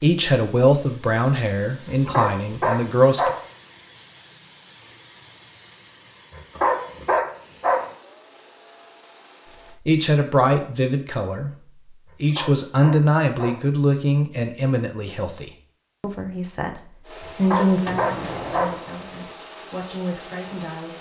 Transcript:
Each had a wealth of brown hair, inclining, and the girl's each had a bright, vivid color. Each was undeniably good-looking and eminently healthy. Over, he said. And Jean glanced at the shelf, watching with frightened eyes